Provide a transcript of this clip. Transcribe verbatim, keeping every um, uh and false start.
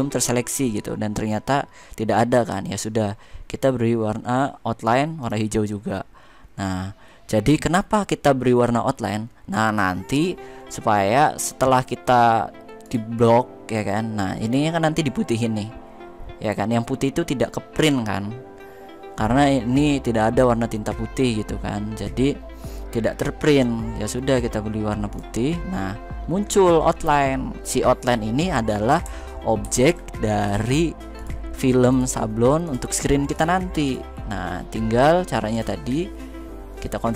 terseleksi gitu, dan ternyata tidak ada kan, ya sudah kita beri warna outline warna hijau juga. Nah, jadi kenapa kita beri warna outline? Nah, nanti supaya setelah kita di blok ya kan, nah ini kan nanti diputihin nih ya kan, yang putih itu tidak ke print kan, karena ini tidak ada warna tinta putih gitu kan, jadi tidak terprint. Ya sudah kita beli warna putih. Nah, muncul outline. Si outline ini adalah objek dari film sablon untuk screen kita nanti. Nah, tinggal caranya tadi kita